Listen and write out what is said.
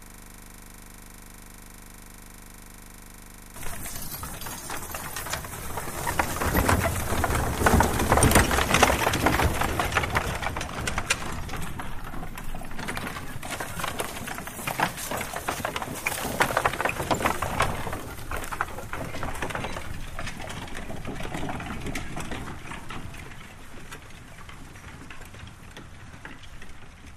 (no speech)